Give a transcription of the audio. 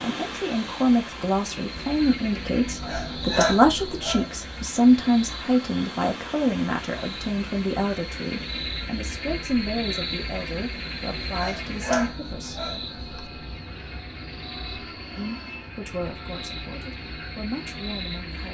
Mackenzie and Cormac's glossary plainly indicates that the blush of the cheeks was sometimes heightened by a colouring matter obtained from the elder tree, and the sprigs and berries of the elder were applied to the same purpose, which were of course imported, were much worn among the higher